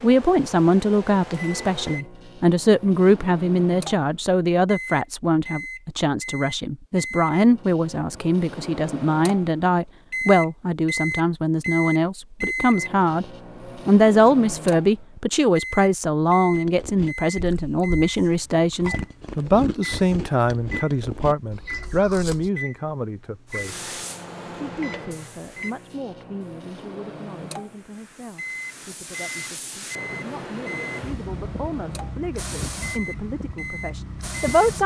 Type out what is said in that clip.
We appoint someone to look after him specially, and a certain group have him in their charge so the other frats won't have a chance to rush him. There's Brian, we always ask him because he doesn't mind, and I do sometimes when there's no one else, but it comes hard. And there's old Miss Furby, but she always prays so long and gets in the president and all the missionary stations. About the same time in Cuddy's apartment, rather an amusing comedy took place. She did feel hurt much more keenly than she would acknowledge even to herself. With the forgotten system, it was not merely excusable but almost obligatory in the political profession. The votes